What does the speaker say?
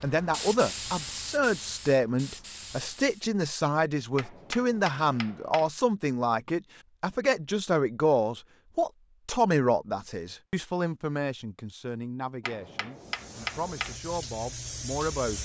And then that other absurd statement, a stitch in the side is worth 2 in the hand, or something like it. I forget just how it goes. What Tommy rot that is. Useful information concerning navigation, and I promise to show Bob more about it.